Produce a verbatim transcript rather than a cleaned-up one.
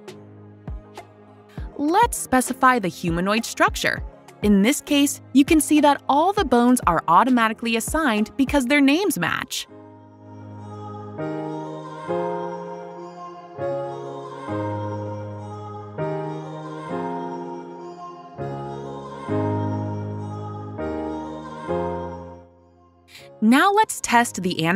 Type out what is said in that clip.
Let's specify the humanoid structure. In this case, you can see that all the bones are automatically assigned because their names match. Now let's test the